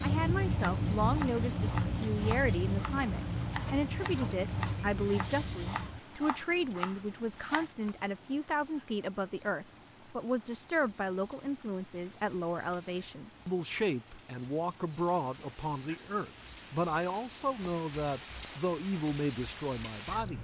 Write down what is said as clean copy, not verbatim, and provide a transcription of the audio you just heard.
I had myself long noticed this peculiarity in the climate, and attributed it, I believe justly, to a trade wind which was constant at a few thousand feet above the earth, but was disturbed by local influences at lower elevations. Will shape and walk abroad upon the earth. But I also know that though evil may destroy my body,